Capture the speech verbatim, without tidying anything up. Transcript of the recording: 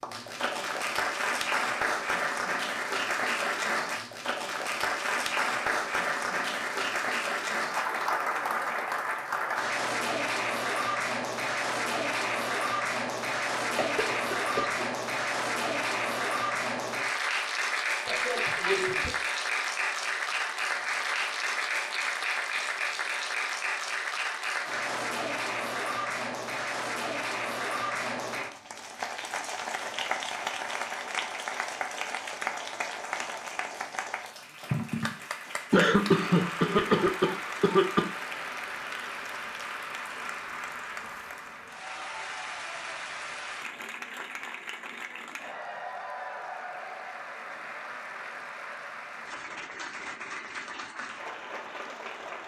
(no speech)